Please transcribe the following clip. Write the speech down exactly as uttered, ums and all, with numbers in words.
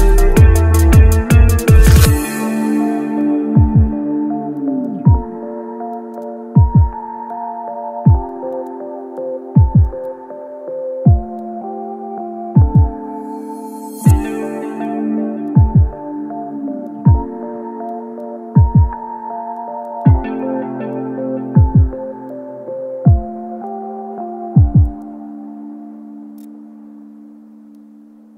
(no speech)